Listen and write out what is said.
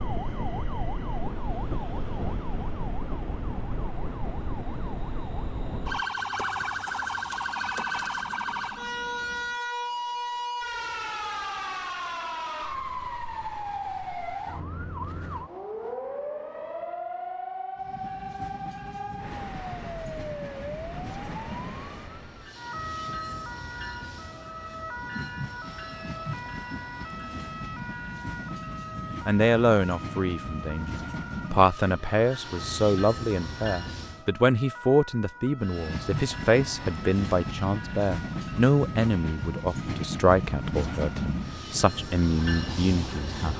And they alone are free from danger. Parthenopaeus was so lovely and fair, that when he fought in the Theban wars, if his face had been by chance bare, no enemy would offer to strike at or hurt him, such immunities hath